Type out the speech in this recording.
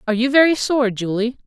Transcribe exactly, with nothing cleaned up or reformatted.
Are you very sore, Julie?